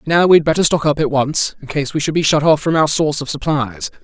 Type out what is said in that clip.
Now we'd better stock up at once, in case we should be shut off from our source of supplies.